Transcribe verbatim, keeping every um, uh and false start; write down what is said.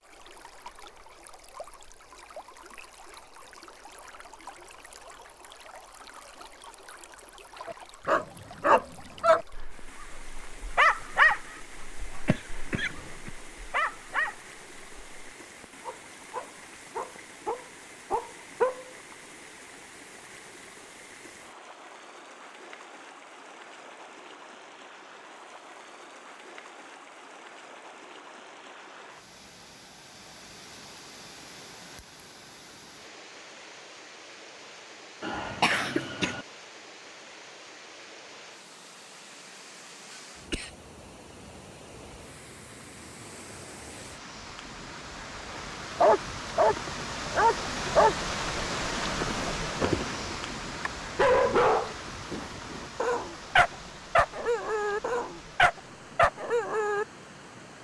(no speech)